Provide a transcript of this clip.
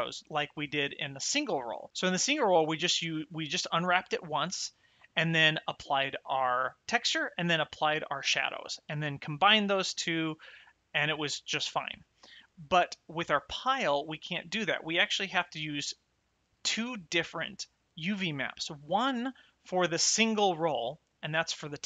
like we did in the single roll. So in the single roll, we just unwrapped it once and then applied our texture and then applied our shadows and then combined those two, and it was just fine. But with our pile, we can't do that. We actually have to use two different UV maps. One for the single roll, and that's for the